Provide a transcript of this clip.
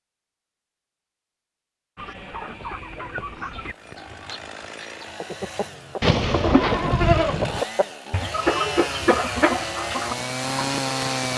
(no speech)